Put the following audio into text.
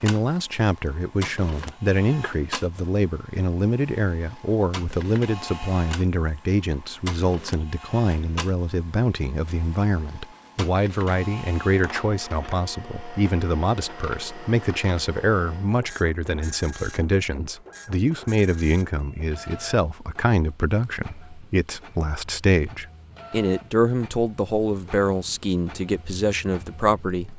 In the last chapter, it was shown that an increase of the labor in a limited area or with a limited supply of indirect agents results in a decline in the relative bounty of the environment. The wide variety and greater choice now possible, even to the modest purse, make the chance of error much greater than in simpler conditions. The use made of the income is itself a kind of production, its last stage. In it, Durham told the Hull of Beryl Skene to get possession of the property